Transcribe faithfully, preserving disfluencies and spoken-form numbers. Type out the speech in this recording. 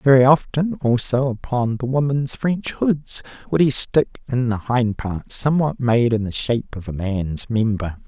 Very often, also, upon the woman's French hoods would he stick in the hind part, somewhat made in the shape of a man's member.